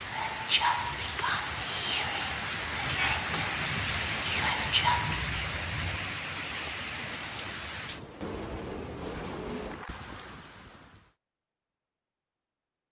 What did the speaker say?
have just begun hearing the sentence you have just